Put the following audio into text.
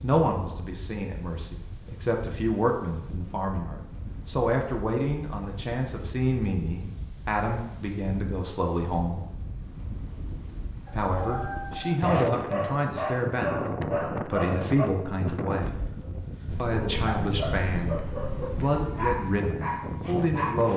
No one was to be seen at Mercy, except a few workmen in the farmyard. So after waiting on the chance of seeing Mimi, Adam began to go slowly home. However, she held up and tried to stare back, but in a feeble kind of way. By a childish band, blood-red ribbon, holding it low